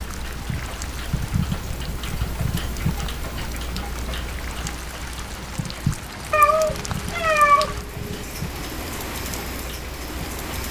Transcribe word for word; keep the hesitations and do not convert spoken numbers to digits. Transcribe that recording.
(no speech)